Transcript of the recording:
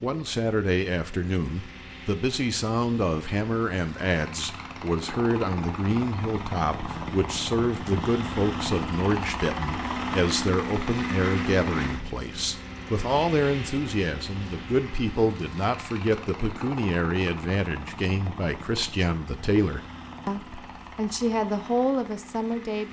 One Saturday afternoon, the busy sound of hammer and adze was heard on the green hilltop which served the good folks of Nordstetten as their open-air gathering place. With all their enthusiasm, the good people did not forget the pecuniary advantage gained by Christiane the tailor. And she had the whole of a summer day